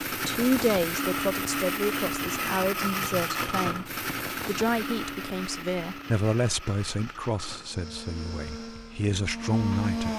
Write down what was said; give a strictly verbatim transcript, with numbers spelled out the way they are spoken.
For two days they plodded steadily across this arid and deserted plain. The dry heat became severe. Nevertheless, by Saint Cross, said Sir Uwaine, he is a strong knight